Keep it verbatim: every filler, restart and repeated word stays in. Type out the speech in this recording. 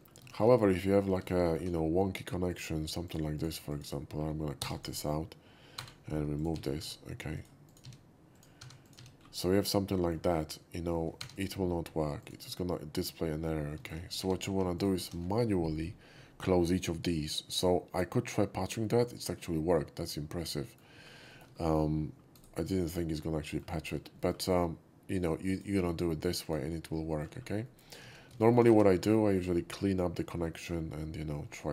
However, if you have like a, you know, wonky connection, something like this, for example, I'm going to cut this out and remove this, okay? So we have something like that, you know, it will not work. It's going to display an error, okay? So what you want to do is manually close each of these. So I could try patching that. It's actually worked. That's impressive. Um, I didn't think it's going to actually patch it. But, um, you know, you, you're going to do it this way and it will work, okay? Normally what I do, I usually clean up the connection and, you know, try